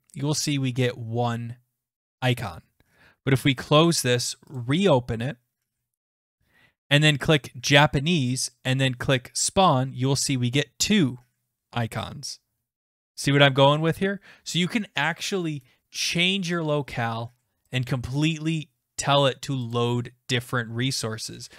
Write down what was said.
you will see we get one icon. But if we close this, reopen it, and then click Japanese, and then click spawn, you'll see we get two icons. See what I'm going with here? So you can actually change your locale and completely tell it to load different resources.